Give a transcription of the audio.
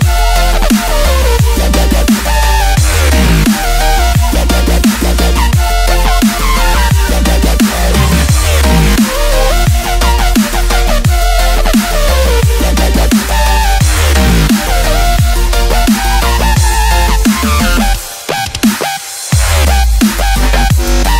(no speech)